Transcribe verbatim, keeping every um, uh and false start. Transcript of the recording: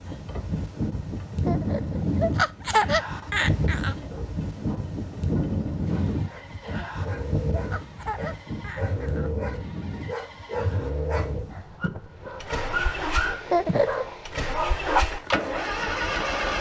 (no speech)